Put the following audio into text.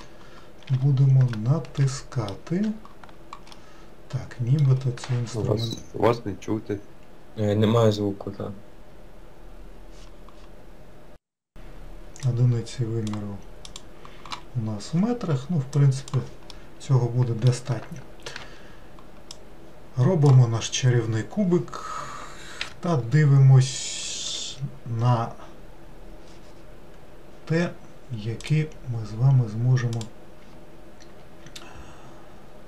Будемо натискати. Так, нібито цей інструмент. Вас не чути. Немає звуку, так. Одиниці виміру у нас в метрах. Ну, в принципі, цього буде достатньо. Робимо наш чарівний кубик та дивимось на те, які ми з вами зможемо